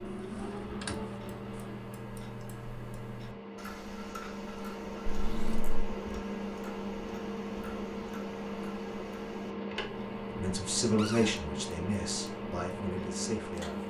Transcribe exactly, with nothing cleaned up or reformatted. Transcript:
Of civilization which they miss, life when it is safely out of